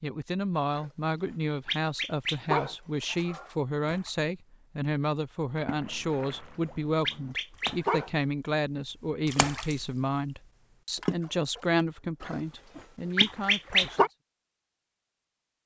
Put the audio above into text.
Yet within a mile Margaret knew of house after house where she, for her own sake, and her mother for her Aunt Shaw's, would be welcomed, if they came in gladness or even in peace of mind and just ground of complaint. A new kind of patience